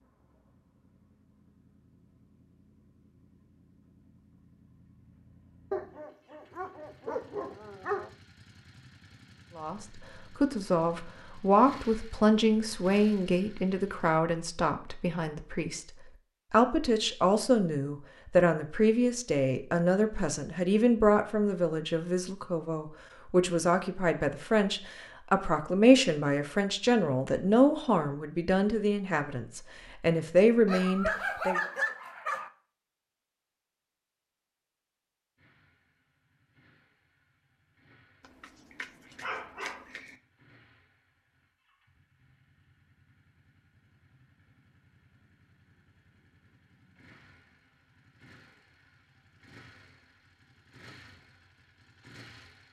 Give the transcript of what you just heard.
Lost, Kutuzov walked with plunging, swaying gait into the crowd and stopped behind the priest. Alpatych also knew that on the previous day another peasant had even brought from the village of Vyslkovo, which was occupied by the French, a proclamation by a French general that no harm would be done to the inhabitants, and if they remained, they...